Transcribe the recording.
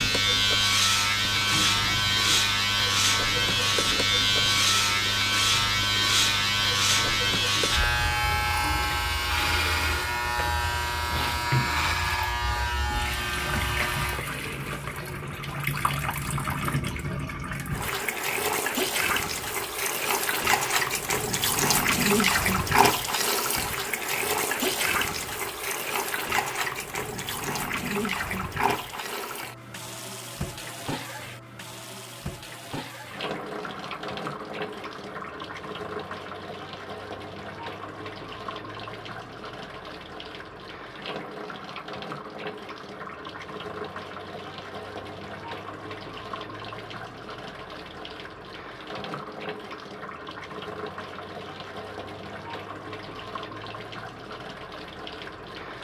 (no speech)